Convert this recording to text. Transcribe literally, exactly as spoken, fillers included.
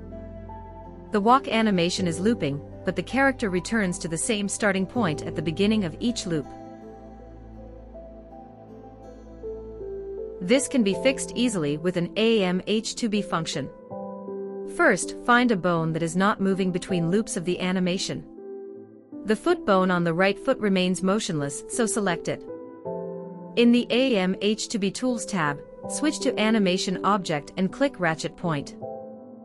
The walk animation is looping, but the character returns to the same starting point at the beginning of each loop. This can be fixed easily with an A M H two B function. First, find a bone that is not moving between loops of the animation. The foot bone on the right foot remains motionless, so select it. In the A M H two B Tools tab, switch to Animation Object and click Ratchet Point.